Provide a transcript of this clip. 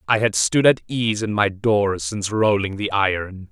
I had stood at ease in my doors since rolling the iron.